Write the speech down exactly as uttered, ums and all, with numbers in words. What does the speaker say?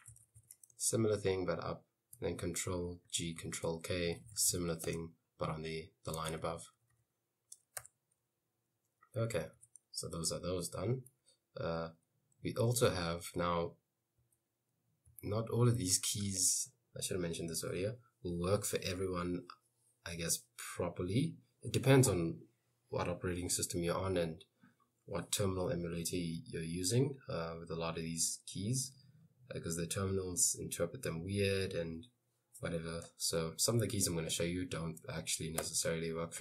Similar thing, but up. Then Control G, Control K, similar thing, but on the, the line above. Okay, so those are those done. Uh, we also have now, not all of these keys, I should have mentioned this earlier, will work for everyone, I guess, properly. It depends on what operating system you're on and what terminal emulator you're using uh, with a lot of these keys, because the terminals interpret them weird and whatever. So some of the keys I'm going to show you don't actually necessarily work for